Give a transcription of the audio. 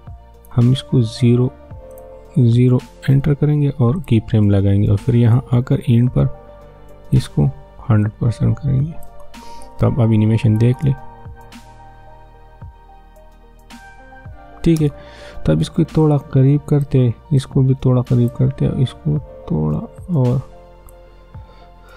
हम इसको 0 0 एंटर करेंगे और की फ्रेम लगाएंगे और फिर यहाँ आकर एंड पर इसको 100% करेंगे। तो अब एनिमेशन देख ले, ठीक है। तो अब इसको थोड़ा करीब करते हैं, इसको भी थोड़ा करीब करते हैं, इसको थोड़ा और